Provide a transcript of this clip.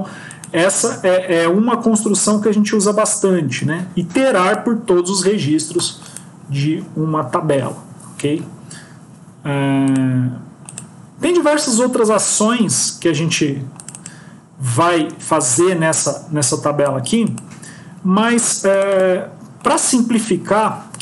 essa é uma construção que a gente usa bastante, né? Iterar por todos os registros de uma tabela, ok? Tem diversas outras ações que a gente vai fazer nessa tabela aqui, mas para simplificar,